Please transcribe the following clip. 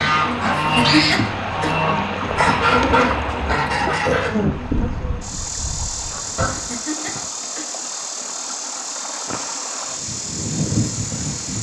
(no speech)